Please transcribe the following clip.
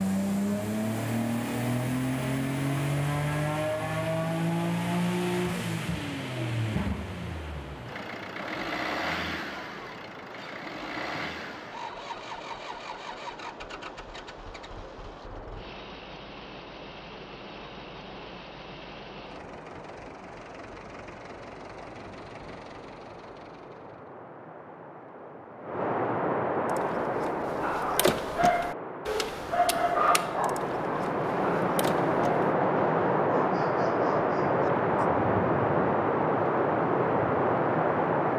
(no speech)